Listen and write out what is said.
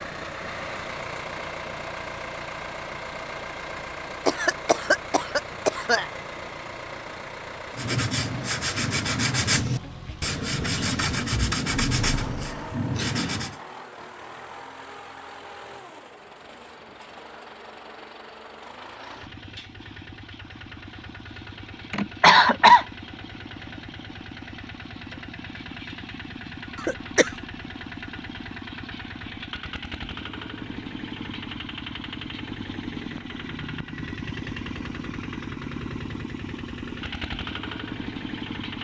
(no speech)